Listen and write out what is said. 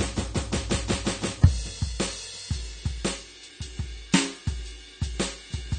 (no speech)